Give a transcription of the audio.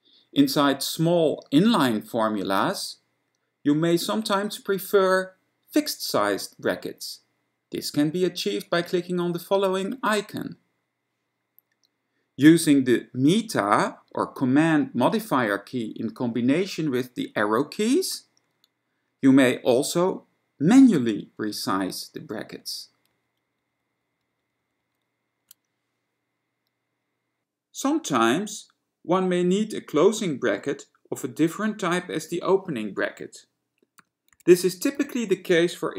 Inside small inline formulas, you may sometimes prefer fixed-sized brackets. This can be achieved by clicking on the following icon. Using the meta or command modifier key in combination with the arrow keys, you may also manually resize the brackets. Sometimes one may need a closing bracket of a different type as the opening bracket. This is typically the case for